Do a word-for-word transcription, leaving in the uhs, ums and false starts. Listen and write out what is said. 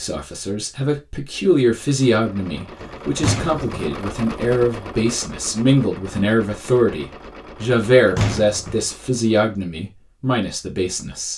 officers have a peculiar physiognomy, which is complicated with an air of baseness mingled with an air of authority. Javert possessed this physiognomy, minus the baseness.